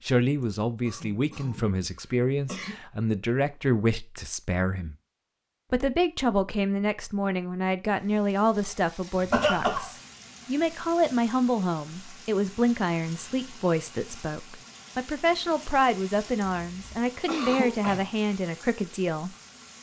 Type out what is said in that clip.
Shirley was obviously weakened from his experience, and the director wished to spare him. But the big trouble came the next morning when I had got nearly all the stuff aboard the trucks. You may call it my humble home. It was Blinkiron's sleek voice that spoke. My professional pride was up in arms, and I couldn't bear to have a hand in a crooked deal.